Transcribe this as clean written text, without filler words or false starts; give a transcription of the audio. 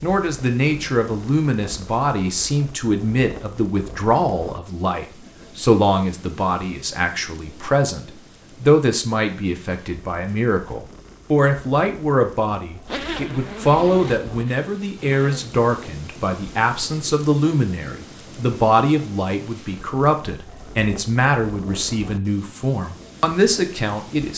nor does the nature of a luminous body seem to admit of the withdrawal of light, so long as the body is actually present, though this might be effected by a miracle. For if light were a body, it would follow that whenever the air is darkened by the absence of the luminary, the body of light would be corrupted, and its matter would receive a new form. On this account it is